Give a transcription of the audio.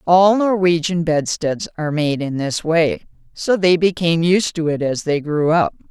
All Norwegian bedsteads are made in this way, so they became used to it as they grew up.